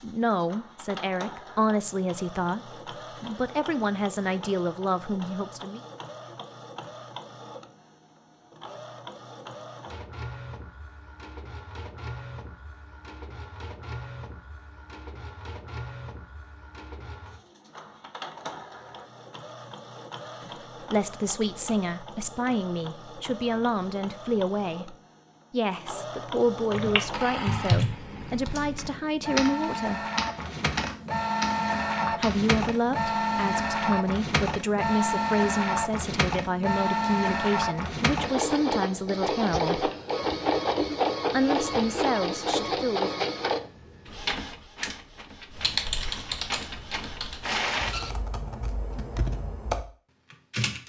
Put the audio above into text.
No, said Eric, honestly as he thought. But everyone has an ideal of love whom he hopes to meet. Lest the sweet singer, espying me, should be alarmed and flee away. Yes, the poor boy who was frightened so, and obliged to hide here in the water. Have you ever loved? Asked Kilmeny, with the directness of phrasing necessitated by her mode of communication, which was sometimes a little terrible. Unless themselves should fill with...